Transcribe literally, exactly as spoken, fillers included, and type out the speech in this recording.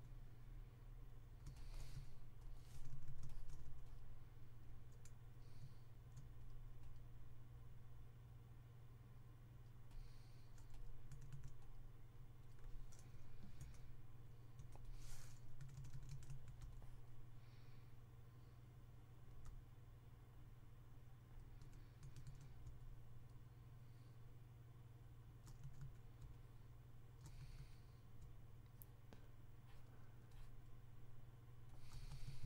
(no speech)